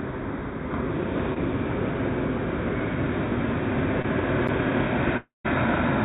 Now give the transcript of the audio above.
(no speech)